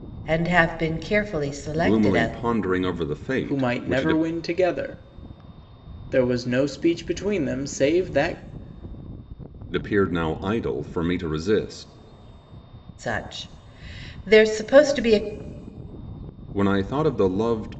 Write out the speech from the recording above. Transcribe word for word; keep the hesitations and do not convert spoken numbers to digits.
and have been carefully selected gloomily as pondering over the fate who might never win together. There was no speech between them save that it appeared now idle for me to resist. Such. There's supposed to be a... When I thought of the loved